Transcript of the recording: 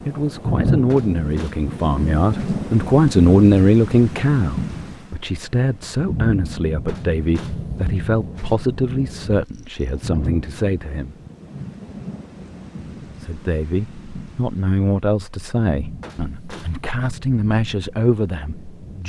It was quite an ordinary looking farmyard, and quite an ordinary looking cow, but she stared so earnestly up at Davy that he felt positively certain she had something to say to him. Said Davy, not knowing what else to say, and casting the meshes over them,